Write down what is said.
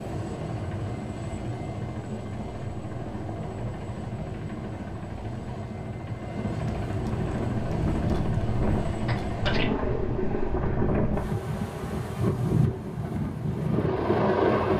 (no speech)